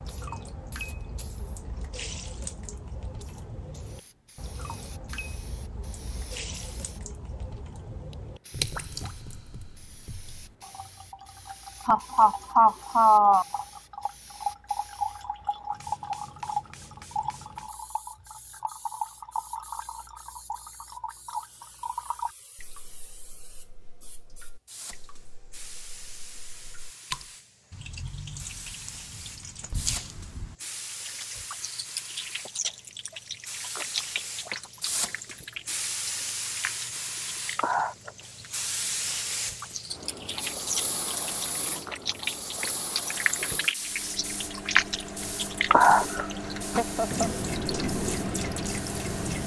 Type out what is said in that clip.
Ha ha ha ha.